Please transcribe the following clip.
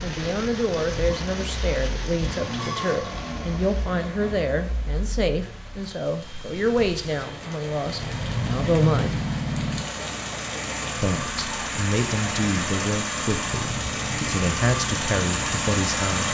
Beyond the door, there's another stair that leads up to the turret, and you'll find her there, and safe, and so, go your ways now, Moneyloss, and I'll go mine. But, made them do the work quickly, so they had to carry the bodies out